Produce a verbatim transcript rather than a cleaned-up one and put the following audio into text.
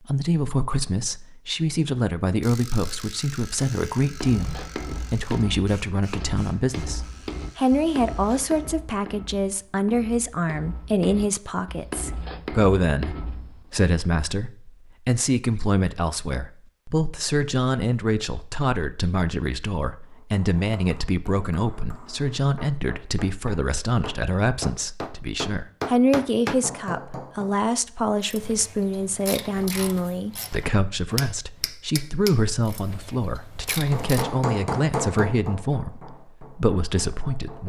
On the day before Christmas, she received a letter by the early post which seemed to upset her a great deal, and told me she would have to run up to town on business. Henry had all sorts of packages under his arm and in his pockets. "Go then," said his master, "and seek employment elsewhere." Both Sir John and Rachel tottered to Marjorie's door, and demanding it to be broken open, Sir John entered to be further astonished at her absence, to be sure. Henry gave his cup a last polish with his spoon and set it down dreamily. The couch of rest, she threw herself on the floor to try and catch only a glance of her hidden form, but was disappointed